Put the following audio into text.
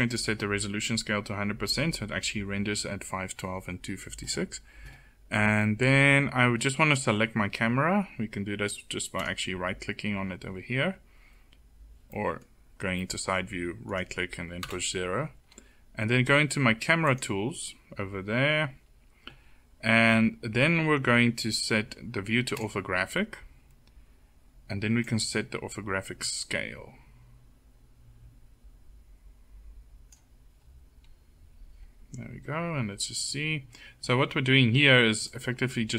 I'm going to set the resolution scale to 100%, so it actually renders at 512 and 256. And then I would just want to select my camera. We can do this just by actually right-clicking on it over here, or going into side view, right-click and then push 0. And then go into my camera tools over there. And then we're going to set the view to orthographic. And then we can set the orthographic scale. There we go, and let's just see. So what we're doing here is effectively just